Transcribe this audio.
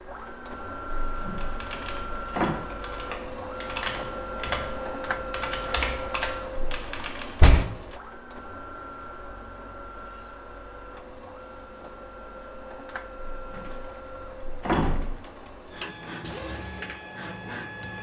(no speech)